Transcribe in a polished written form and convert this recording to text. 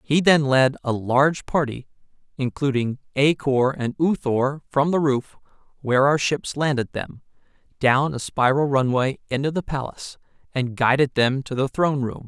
He then led a large party, including Acor and Uthor, from the roof, where our ships landed them, down a spiral runway into the palace, and guided them to the throne room.